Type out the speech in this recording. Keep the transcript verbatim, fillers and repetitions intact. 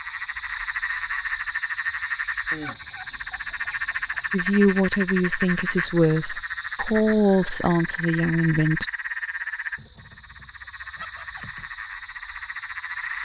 Give you whatever you think it is worth. Of course, answered the young inventor.